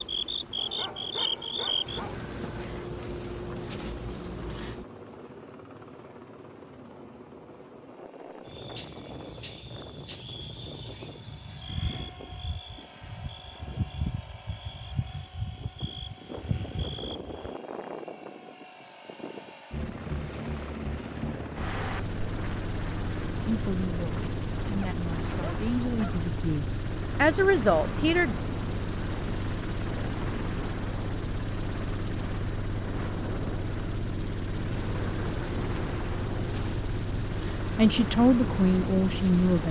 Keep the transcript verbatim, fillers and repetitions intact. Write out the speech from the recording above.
Before you looked, and that North Star easily disappeared. As a result, Peter and she told the Queen all she knew about